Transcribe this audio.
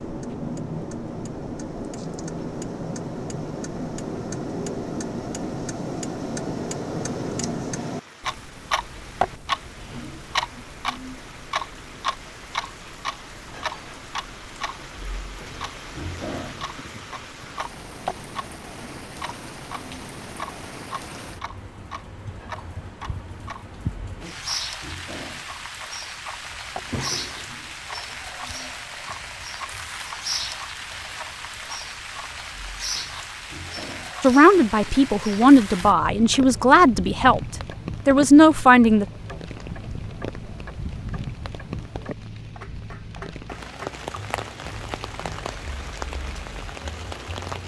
Surrounded by people who wanted to buy, and she was glad to be helped. There was no finding the...